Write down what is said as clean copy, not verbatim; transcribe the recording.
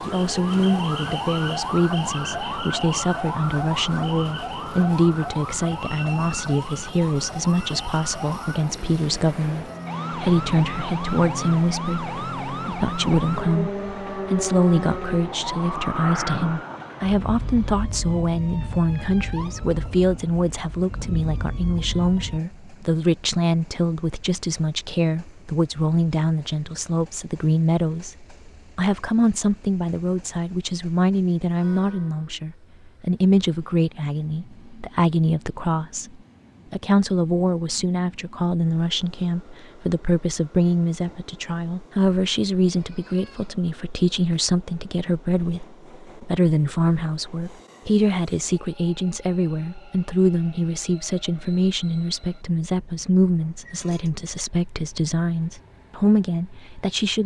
He also enumerated the various grievances which they suffered under Russian rule, and endeavored to excite the animosity of his hearers as much as possible against Peter's government. Hetty turned her head towards him and whispered, "I thought you wouldn't come," and slowly got courage to lift her eyes to him. "I have often thought so when, in foreign countries, where the fields and woods have looked to me like our English Loamshire, the rich land tilled with just as much care, the woods rolling down the gentle slopes of the green meadows. I have come on something by the roadside which has reminded me that I am not in Loamshire, an image of a great agony, the agony of the cross." A council of war was soon after called in the Russian camp for the purpose of bringing Mazeppa to trial. However, she's a reason to be grateful to me for teaching her something to get her bread with, better than farmhouse work. Peter had his secret agents everywhere, and through them he received such information in respect to Mazeppa's movements as led him to suspect his designs. Home again, that she should